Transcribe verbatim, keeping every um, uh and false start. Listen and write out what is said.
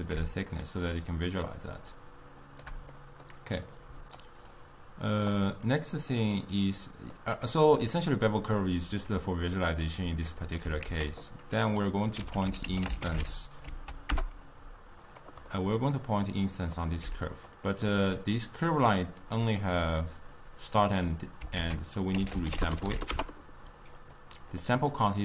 a bit of thickness so that you can visualize that. Okay. Uh, next thing is, uh, so essentially bevel curve is just uh, for visualization in this particular case. Then we're going to point instance. Uh, we're going to point instance on this curve, but uh, this curve line only have start and end, so we need to resample it. The sample count